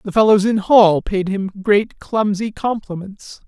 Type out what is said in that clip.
The fellows in hall paid him great clumsy compliments.